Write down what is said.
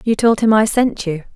You told him I sent you.